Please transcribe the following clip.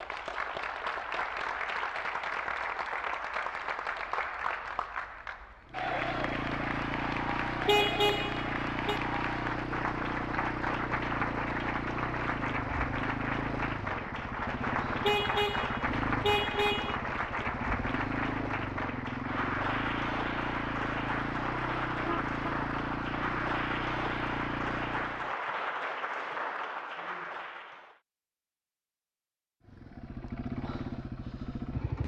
(no speech)